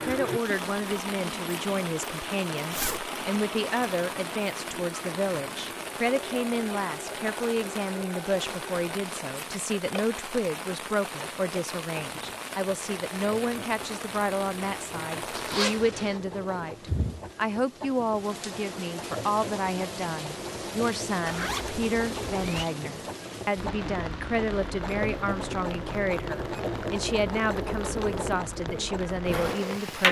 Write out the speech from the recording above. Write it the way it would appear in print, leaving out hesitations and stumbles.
Kreta ordered one of his men to rejoin his companions, and with the other advanced towards the village. Kreta came in last, carefully examining the bush before he did so, to see that no twig was broken or disarranged. I will see that no one catches the bridle on that side. Will you attend to the right? I hope you all will forgive me for all that I have done. Your son, Peter Van Wagner. Had to be done. Kreta lifted Mary Armstrong and carried her, and she had now become so exhausted that she was unable even to pray.